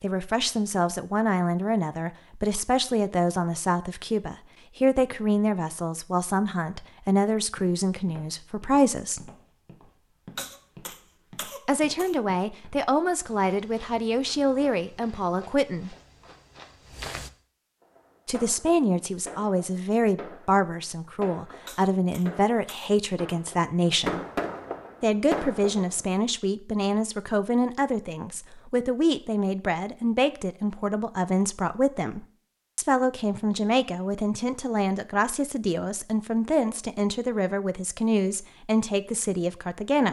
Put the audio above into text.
They refresh themselves at one island or another, but especially at those on the south of Cuba. Here they careen their vessels, while some hunt, and others cruise in canoes for prizes. As they turned away, they almost collided with Hideyoshi O'Leary and Paula Quinton. To the Spaniards, he was always very barbarous and cruel, out of an inveterate hatred against that nation. They had good provision of Spanish wheat, bananas, racoven, and other things. With the wheat, they made bread and baked it in portable ovens brought with them. This fellow came from Jamaica with intent to land at Gracias a Dios, and from thence to enter the river with his canoes and take the city of Cartagena.